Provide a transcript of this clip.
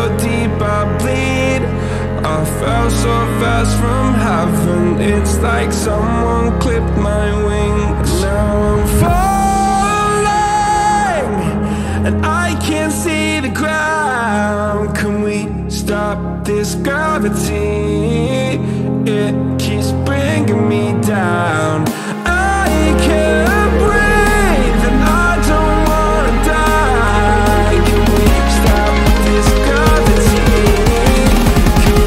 deep I bleed. I fell so fast from heaven, it's like someone clipped my wings. Now I'm falling and I can't see the ground. Can we stop this gravity? It keeps bringing me down. I can't breathe and I don't wanna die. Can we stop this gravity?